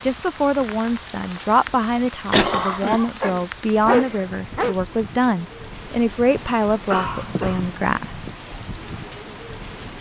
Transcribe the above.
Just before the warm sun dropped behind the top of the walnut grove beyond the river, the work was done, and a great pile of rockets lay on the grass.